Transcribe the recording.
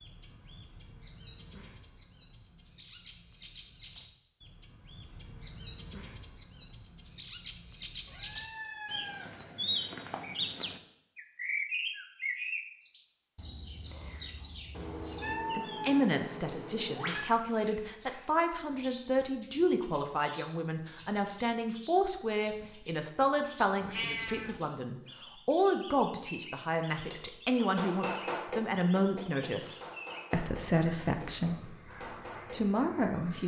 Eminent statistician has calculated that 530 duly qualified young women are now standing foursquare in a stolid phalanx in the streets of London, all agog to teach the higher mathematics to anyone who wants them at a moment's notice. Breath of satisfaction. Tomorrow, if you